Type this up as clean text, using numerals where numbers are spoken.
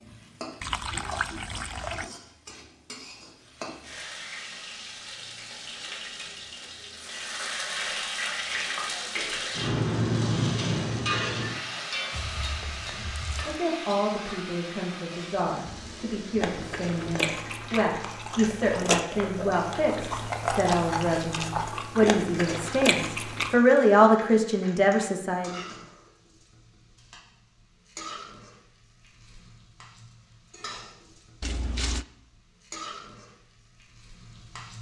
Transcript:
All the people who come to the bazaar to be cured the same minute. Well, you certainly got things well fixed, said Ellen grudgingly. What easy way it stands, for really all the Christian Endeavor Society.